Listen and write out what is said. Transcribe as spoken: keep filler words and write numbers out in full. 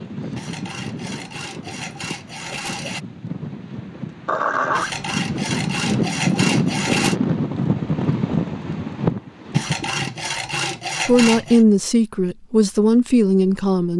We're not in the secret, was the one feeling in common.